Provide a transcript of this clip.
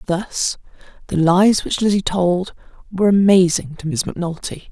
Thus, the lies which Lizzie told were amazing to Miss Macnulty.